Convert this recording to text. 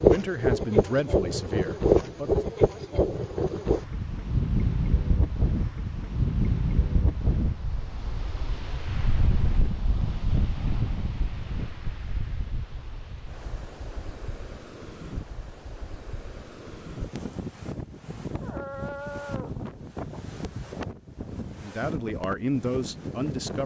Winter has been dreadfully severe, but undoubtedly are in those undiscovered